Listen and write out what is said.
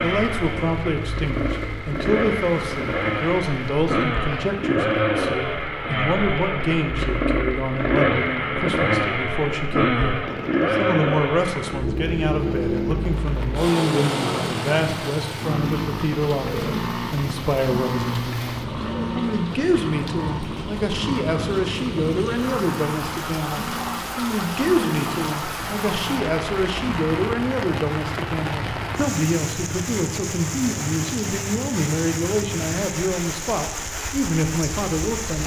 The lights were promptly extinguished. Until they fell asleep, the girls indulged in conjectures about Sue, and wondered what games she had carried on in London on Christmas Day before she came here. Some of the more restless ones getting out of bed and looking from the mullioned windows on the vast west front of the Cathedral Opera and the spire rising. It gives me to him, like a she-ass or a she-goat or any other domestic animal. It gives me to him, like a she-ass or a she-goat or any other domestic animal. Nobody else who could do it so conveniently as you would be the only married relation I have here on the spot, even if my father worked on